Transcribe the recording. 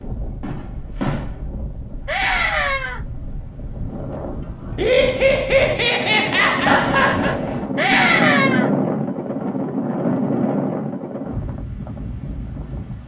(no speech)